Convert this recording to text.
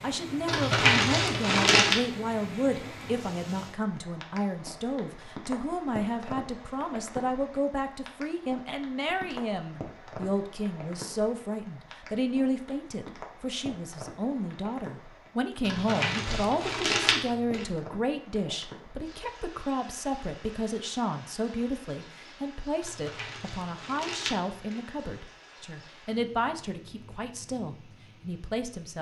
I should never have come home again out of the great wild wood if I had not come to an iron stove, to whom I have had to promise that I will go back to free him and marry him. The old king was so frightened that he nearly fainted, for she was his only daughter. When he came home, he put all the fishes together into a great dish, but he kept the crab separate because it shone so beautifully, and placed it upon a high shelf in the cupboard, and advised her to keep quite still, and he placed himself